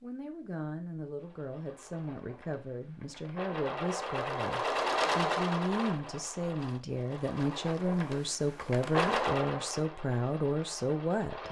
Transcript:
When they were gone and the little girl had somewhat recovered, Mr. Harewood whispered her, "Did you mean to say, my dear, that my children were so clever, or so proud, or so what?"